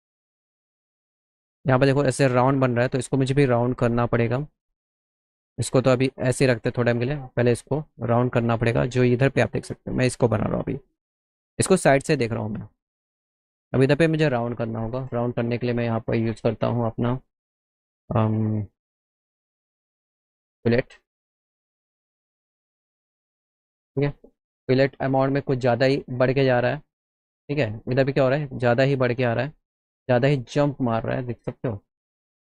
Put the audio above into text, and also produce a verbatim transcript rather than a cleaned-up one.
यहाँ पर देखो ऐसे राउंड बन रहा है, तो इसको मुझे भी राउंड करना पड़ेगा। इसको तो अभी ऐसे ही रखते हैं थोड़ा टाइम के लिए, पहले इसको राउंड करना पड़ेगा। जो इधर पे आप देख सकते हो मैं इसको बना रहा हूँ, अभी इसको साइड से देख रहा हूँ मैं। अभी इधर पे मुझे राउंड करना होगा। राउंड करने के लिए मैं यहाँ पर यूज़ करता हूँ अपना फिलेट। ठीक है, फिलेट अमाउंट में कुछ ज़्यादा ही बढ़ के जा रहा है। ठीक है, इधर भी क्या हो रहा है, ज़्यादा ही बढ़ के आ रहा है, ज़्यादा ही जंप मार रहा है, देख सकते हो।